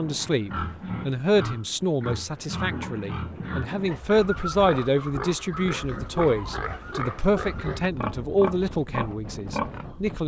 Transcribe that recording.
asleep, and heard him snore most satisfactorily, and having further presided over the distribution of the toys, to the perfect contentment of all the little Kenwigses, Nicholas